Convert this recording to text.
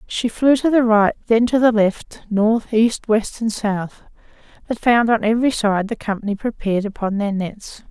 She flew to the right, then to the left, north, east, west, and south, but found on every side the company prepared upon their nets.